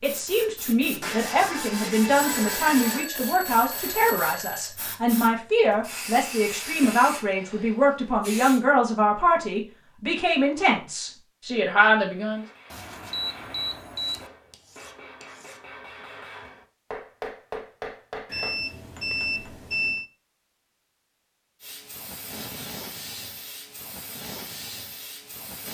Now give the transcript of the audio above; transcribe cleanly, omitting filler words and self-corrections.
It seemed to me that everything had been done from the time we reached the workhouse to terrorize us, and my fear, lest the extreme of outrage would be worked upon the young girls of our party, became intense. She had hardly begun.